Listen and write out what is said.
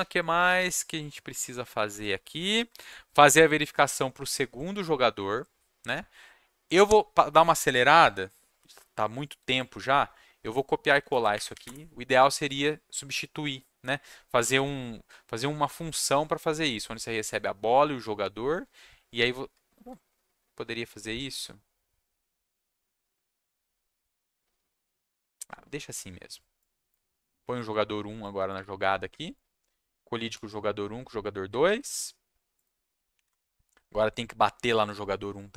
O que mais que a gente precisa fazer aqui? Fazer a verificação para o segundo jogador, né? Eu vou dar uma acelerada, está muito tempo já. Eu vou copiar e colar isso aqui. O ideal seria substituir, né? Fazer uma função para fazer isso, onde você recebe a bola e o jogador. E aí poderia fazer isso. Deixa assim mesmo. Põe o jogador 1 agora na jogada aqui. Colide com o jogador 1 com o jogador 2. Agora tem que bater lá no jogador 1